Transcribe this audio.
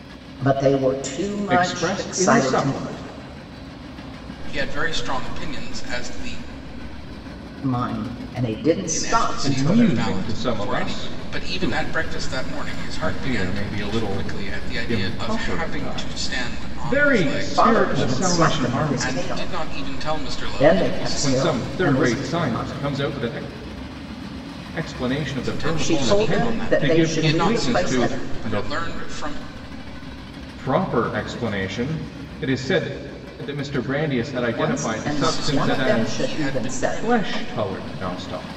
but they were too much excited to move. He had very strong opinions as to the mine, and they didn't stop until they found to some of us. But even at breakfast that morning, his heart began to beat quickly at the idea of having to stand on his legs. Father even slapped him on his tail. Did not even tell Mr. Lowe. Then they kept still. When some third-rate scientist comes out with an explanation of the she told them that they should replace it. But learned from proper explanation, it is said that Mr. Brandeis had identified the substance as flesh-colored nostoc.